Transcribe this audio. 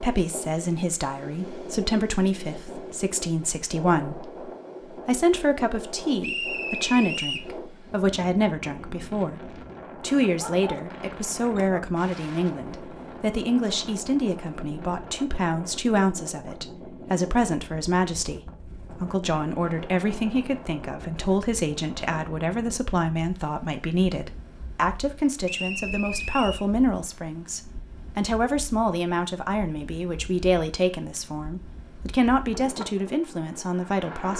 Pepys says in his diary, September 25th, 1661, "I sent for a cup of tea, a China drink, of which I had never drunk before. 2 years later, it was so rare a commodity in England that the English East India Company bought 2 pounds 2 ounces of it, as a present for His Majesty. Uncle John ordered everything he could think of and told his agent to add whatever the supply man thought might be needed. Active constituents of the most powerful mineral springs, and however small the amount of iron may be which we daily take in this form, it cannot be destitute of influence on the vital process